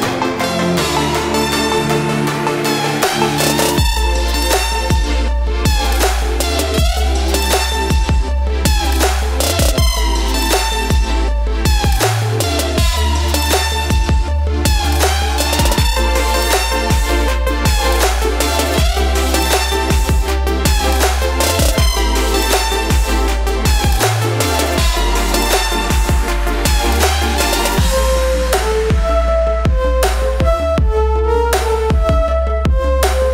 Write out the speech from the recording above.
(no speech)